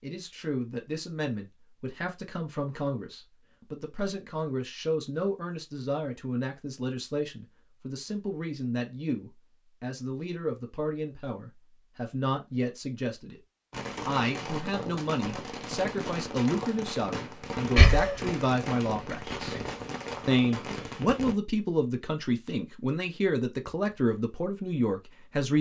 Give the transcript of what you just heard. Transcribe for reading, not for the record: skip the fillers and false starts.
It is true that this amendment would have to come from Congress, but the present Congress shows no earnest desire to enact this legislation for the simple reason that you, as the leader of the party in power, have not yet suggested it. I, who have no money, sacrifice a lucrative salary and go back to revive my law practice, saying, what will the people of the country think when they hear that the collector of the Port of New York has